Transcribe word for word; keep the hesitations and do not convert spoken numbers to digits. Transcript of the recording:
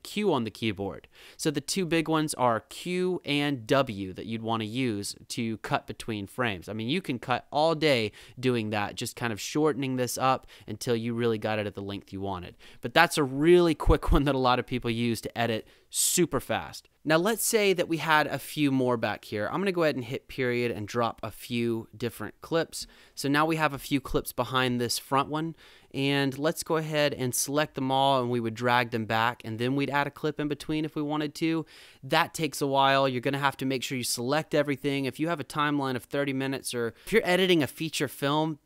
Q on the keyboard. So the two big ones are Q and W that you'd want to use to cut between frames. I mean, you can cut all day doing that, just kind of shortening this up until you really got it at the length you wanted. But that's a really quick one that a lot of people use to edit super fast. Now let's say that we had a few more back here. I'm gonna go ahead and hit period and drop a few different clips. So now we have a few clips behind this front one, and let's go ahead and select them all, and we would drag them back, and then we'd add a clip in between if we wanted to. That takes a while. You're gonna have to make sure you select everything. If you have a timeline of thirty minutes, or if you're editing a feature film,